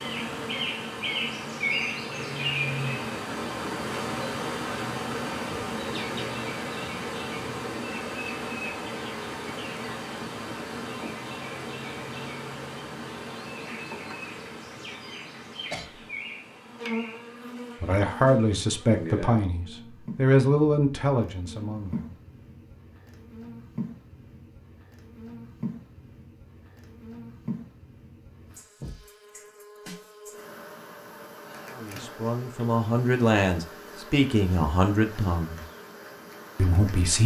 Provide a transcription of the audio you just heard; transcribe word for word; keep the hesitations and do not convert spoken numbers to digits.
But I hardly suspect yeah. the Pineys. There is little intelligence among them. We sprung from a hundred lands, speaking a hundred tongues. We won't be seen.